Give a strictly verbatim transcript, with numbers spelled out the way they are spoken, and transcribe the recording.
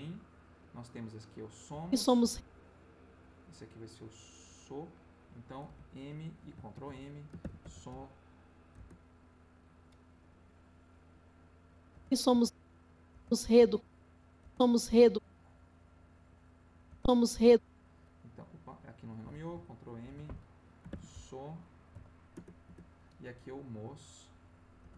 Nós temos aqui o somos. E somos. Esse aqui vai ser o so. Então, M e Ctrl M. So. E somos os redo. Somos redo. Somos redo. Então, opa, aqui não renomeou. Ctrl M. So. E aqui é o mos.